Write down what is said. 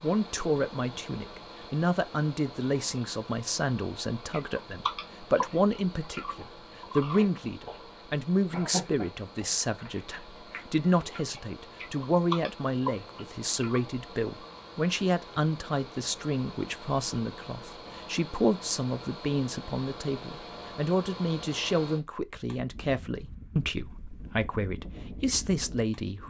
One tore at my tunic, another undid the lacings of my sandals and tugged at them, but one in particular, the ringleader and moving spirit of this savage attack, did not hesitate to worry at my leg with his serrated bill. When she had untied the string which fastened the cloth, she poured some of the beans upon the table, and ordered me to shell them quickly and carefully. "Thank you," I queried. "Is this lady